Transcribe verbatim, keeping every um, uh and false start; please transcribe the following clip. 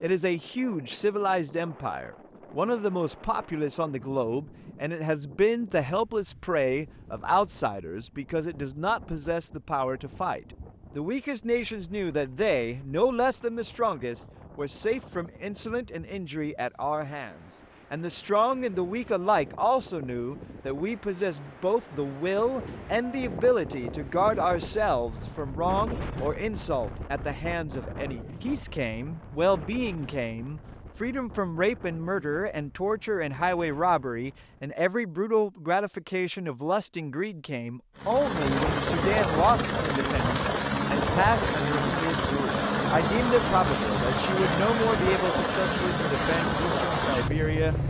It is a huge civilized empire, one of the most populous on the globe, and it has been the helpless prey of outsiders because it does not possess the power to fight. The weakest nations knew that they, no less than the strongest, were safe from insult and injury at our hands, and the strong and the weak alike also knew that we possessed both the will and the ability to guard ourselves from wrong or insult at the hands of any. Peace came, well-being came, freedom from rape and murder and torture and highway robbery, and every brutal gratification of lust and greed came only when Sudan lost its independence and passed under English rule. I deemed it probable that she would no more be able successfully to defend Eastern Siberia